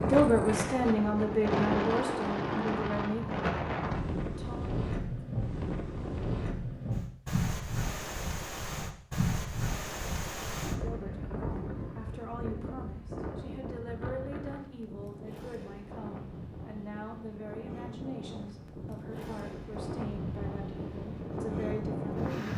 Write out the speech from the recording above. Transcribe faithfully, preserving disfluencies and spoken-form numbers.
Gilbert was standing on the big round doorstone under the red maple. Gilbert, after all you promised, she had deliberately done evil that good might come, and now the very imaginations of her heart were stained by that evil. It's a very different way.